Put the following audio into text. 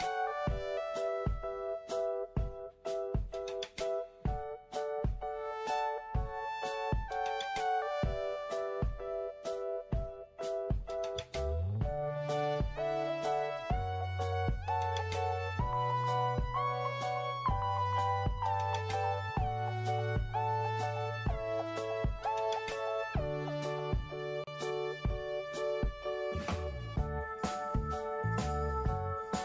(no speech)